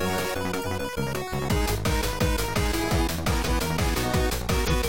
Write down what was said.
(no speech)